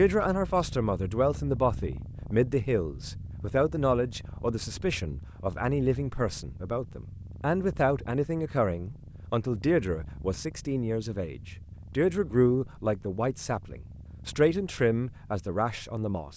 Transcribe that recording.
Deirdre and her foster mother dwelt in the bothy, mid the hills, without the knowledge or the suspicion of any living person about them, and without anything occurring until Deirdre was 16 years of age. Deirdre grew like the white sapling, straight and trim as the rash on the moss.